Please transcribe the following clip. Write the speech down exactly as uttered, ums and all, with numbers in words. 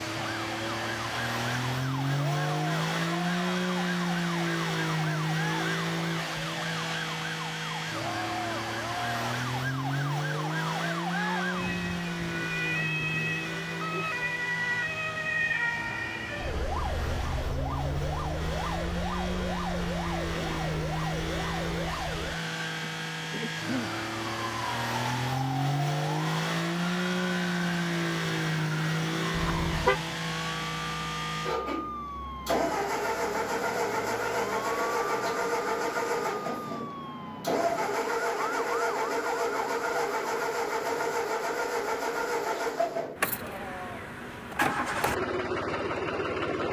(no speech)